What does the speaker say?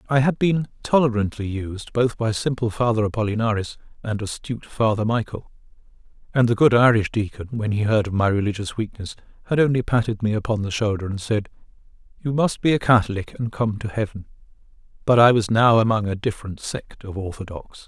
I had been tolerantly used both by simple Father Apollinaris and astute Father Michael, and the good Irish deacon, when he heard of my religious weakness, had only patted me upon the shoulder and said, "You must be a Catholic and come to heaven." But I was now among a different sect of orthodox.